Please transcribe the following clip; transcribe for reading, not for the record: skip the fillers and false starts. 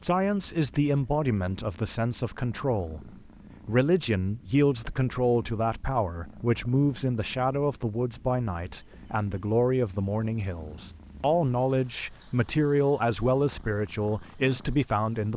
Science is the embodiment of the sense of control. Religion yields the control to that power which moves in the shadow of the woods by night and the glory of the morning hills. All knowledge, material as well as spiritual, is to be found in the